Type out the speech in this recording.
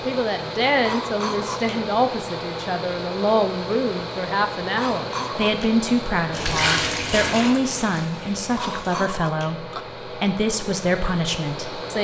People that dance only stand opposite each other in a long room for half an hour. They had been too proud of Paul, their only son and such a clever fellow, and this was their punishment.